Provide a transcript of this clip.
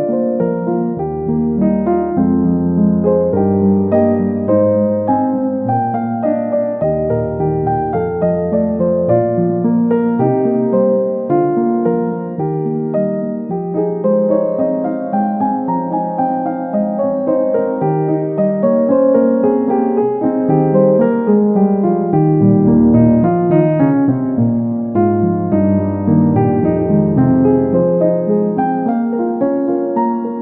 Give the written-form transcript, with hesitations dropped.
(no speech)